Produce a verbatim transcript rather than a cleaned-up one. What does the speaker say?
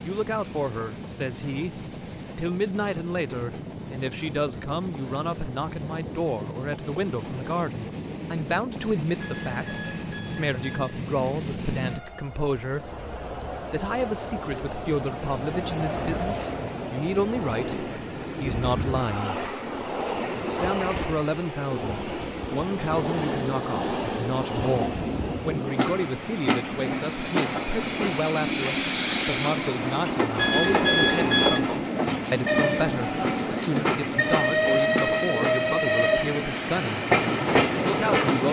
You look out for her," says he, "till midnight and later, and if she does come, you run up and knock at my door or at the window from the garden." "I'm bound to admit the fact," Smerdyakoff drawled with pedantic composure, "that I have a secret with Fyodor Pavlovitch in this business." "You need only write. He's not lying. Stand out for eleven thousand. One thousand you can knock off, but not more." When Grigory Vasilyevich wakes up, he is perfectly well after it, but Marfa Ignatyevna always has a head in front. "I'd expect better. As soon as it gets dark, or even before, your brother will appear with his gun in his hands. Look out, Hugo!